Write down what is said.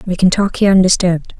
We can talk here undisturbed.